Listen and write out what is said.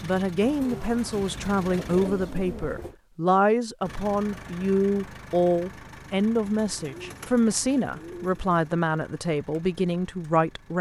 But again the pencil is traveling over the paper. Lies upon you all. End of message. From Messina, replied the man at the table, beginning to write